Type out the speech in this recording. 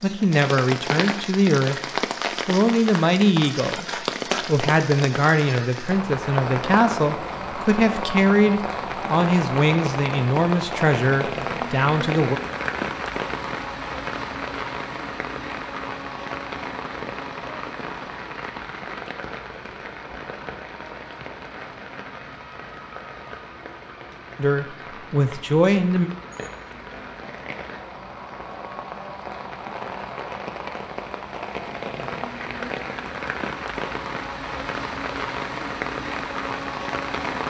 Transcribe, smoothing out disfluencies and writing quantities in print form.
But he never returned to the earth, for only the mighty eagle, who had been the guardian of the princess and of the castle, could have carried on his wings the enormous treasure down to the world. With joy and